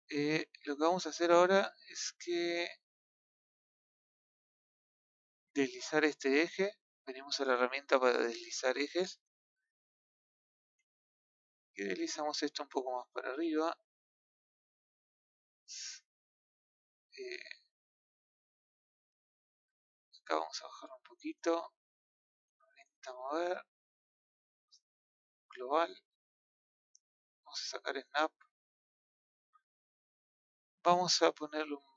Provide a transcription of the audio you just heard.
lo que vamos a hacer ahora es que deslizar este eje. Venimos a la herramienta para deslizar ejes y deslizamos esto un poco más para arriba. Acá vamos a bajar un poquito, 40 mover, global, vamos a sacar snap, vamos a ponerle un